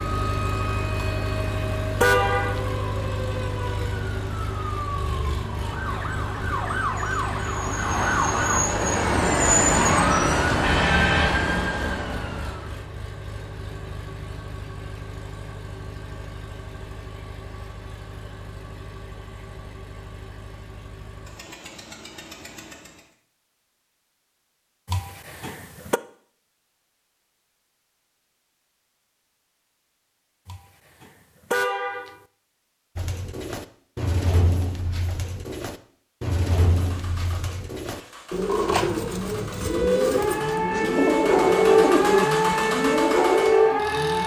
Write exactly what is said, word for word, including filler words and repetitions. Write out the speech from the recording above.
(no speech)